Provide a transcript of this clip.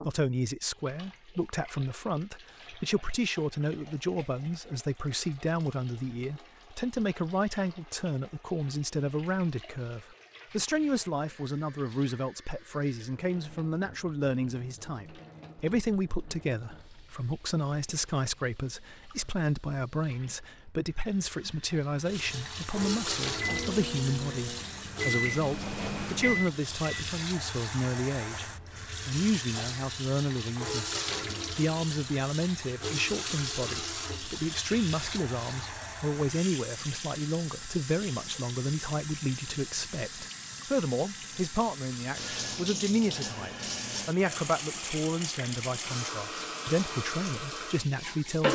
Not only is it square, looked at from the front, but you're pretty sure to note that the jawbones, as they proceed downward under the ear, tend to make a right-angled turn at the corners instead of a rounded curve. The strenuous life was another of Roosevelt's pet phrases and came from the natural learnings of his time. Everything we put together, from hooks and eyes to skyscrapers, is planned by our brains, but depends for its materialisation upon the muscle of the human body. As a result, the children of this type become useful at an early age, and usually know how to earn a living with this. The arms of the Alimentive are short for his body, but the extreme muscular's arms are always anywhere from slightly longer to very much longer than his height would lead you to expect. Furthermore, his partner in the act was of diminutive height, and the acrobat looked tall and slender by contrast. Identical training just naturally tells